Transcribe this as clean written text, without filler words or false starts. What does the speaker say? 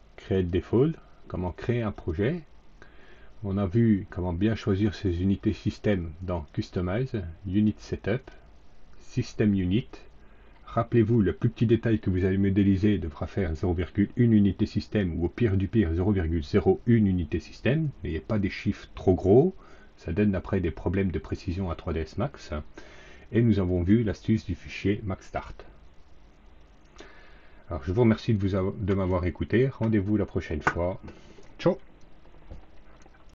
Create default, comment créer un projet. On a vu comment bien choisir ses unités système dans Customize, Unit Setup, System Unit. Rappelez-vous, le plus petit détail que vous allez modéliser devra faire 0,1 unité système ou au pire du pire 0,01 unité système. N'ayez pas des chiffres trop gros, ça donne après des problèmes de précision à 3ds Max. Et nous avons vu l'astuce du fichier MaxStart. Alors je vous remercie de m'avoir écouté. Rendez-vous la prochaine fois. Ciao!